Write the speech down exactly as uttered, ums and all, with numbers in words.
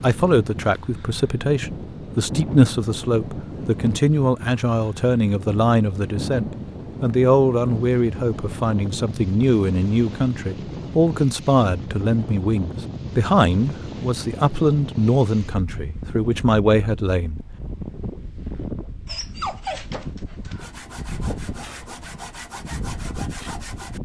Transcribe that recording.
I followed the track with precipitation. The steepness of the slope, the continual agile turning of the line of the descent, and the old unwearied hope of finding something new in a new country, all conspired to lend me wings. Behind was the upland northern country through which my way had lain.